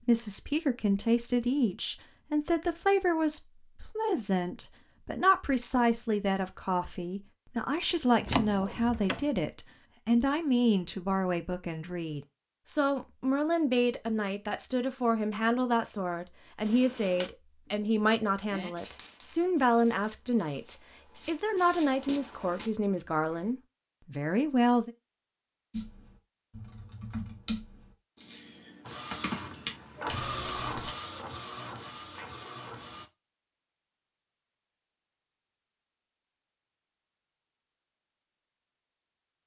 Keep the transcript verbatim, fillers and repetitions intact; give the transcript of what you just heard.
Missus Peterkin tasted each and said the flavor was pleasant, but not precisely that of coffee. Now I should like to know how they did it, and I mean to borrow a book and read. So Merlin bade a knight that stood afore him handle that sword, and he essayed, and he might not handle it. Soon Balin asked a knight, "Is there not a knight in this court whose name is Garlon?" "Very well."